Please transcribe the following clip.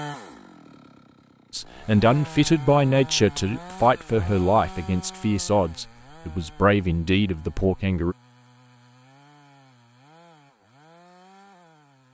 and unfitted by nature to fight for her life against fierce odds, it was brave indeed of the poor kangaroo.